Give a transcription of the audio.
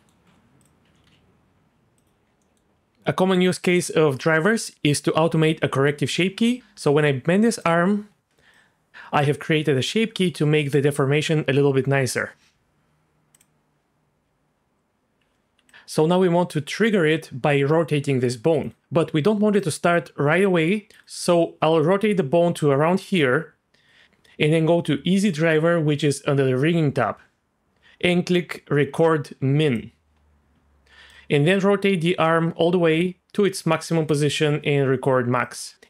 A common use case of drivers is to automate a corrective shape key. So when I bend this arm, I have created a shape key to make the deformation a little bit nicer. So now we want to trigger it by rotating this bone, but we don't want it to start right away. So I'll rotate the bone to around here and then go to Easy Driver, which is under the Rigging tab, and click Record Min. And then rotate the arm all the way to its maximum position and record max.